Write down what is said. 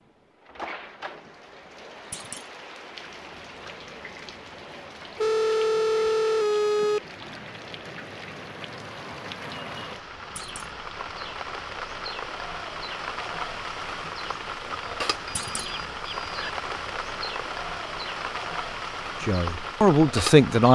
Joe. Horrible to think that